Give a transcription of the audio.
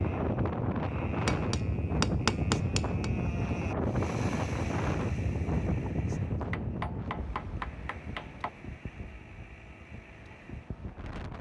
(no speech)